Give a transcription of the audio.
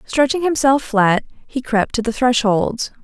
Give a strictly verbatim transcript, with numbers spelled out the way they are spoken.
Stretching himself flat, he crept to the threshold.